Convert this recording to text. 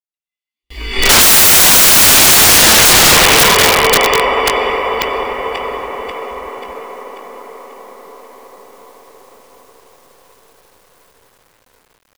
(no speech)